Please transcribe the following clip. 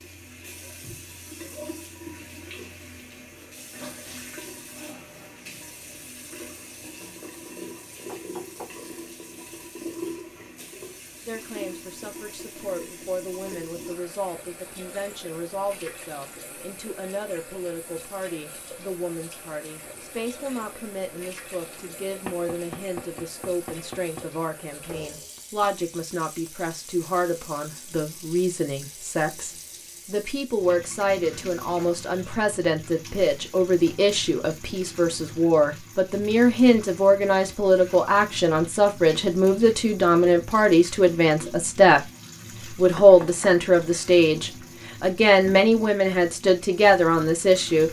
Their claims for suffrage support before the women, with the result that the convention resolved itself into another political party, the Woman's Party. Space will not permit in this book to give more than a hint of the scope and strength of our campaign. Logic must not be pressed too hard upon the reasoning sex. The people were excited to an almost unprecedented pitch over the issue of peace versus war, but the mere hint of organized political action on suffrage had moved the two dominant parties to advance a step, would hold the center of the stage. Again, many women had stood together on this issue,